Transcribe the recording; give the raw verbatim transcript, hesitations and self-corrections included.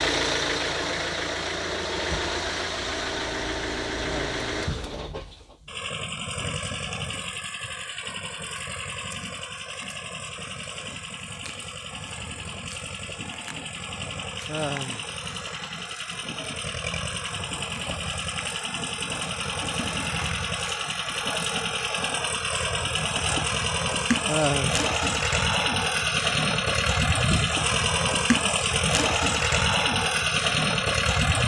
Ah. Ah.